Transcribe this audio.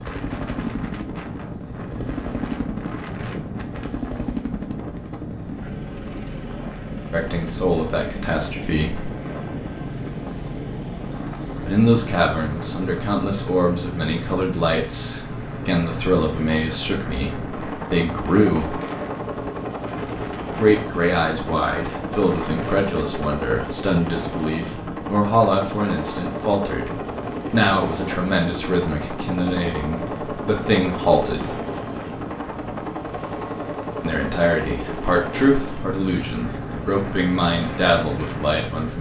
Directing soul of that catastrophe. But in those caverns, under countless orbs of many-colored lights, again the thrill of a maze shook me. They grew. Great gray eyes wide, filled with incredulous wonder, stunned disbelief. Norhala, for an instant, faltered. Now it was a tremendous rhythmic cannonading. The thing halted. In their entirety, part truth, part illusion. The groping mind dazzled with light,